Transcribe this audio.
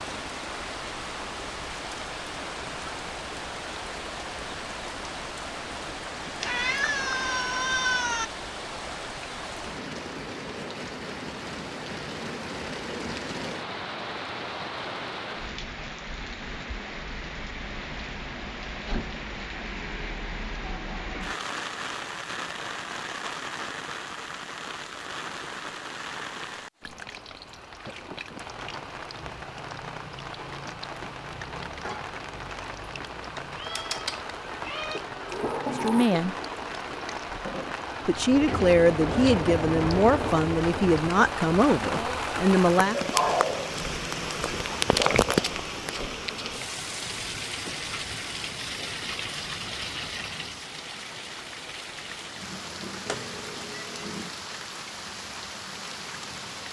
Man. But she declared that he had given them more fun than if he had not come over, and the molasses.